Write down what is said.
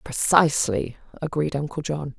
"Precisely," agreed Uncle John.